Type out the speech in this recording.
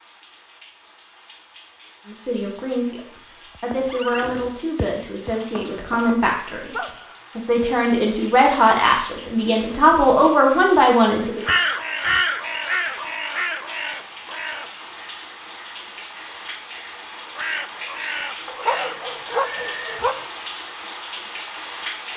The city of Greenfield, as if they were a little too good to associate with common factories, as they turned into red-hot ashes and began to topple over one by one into the ground.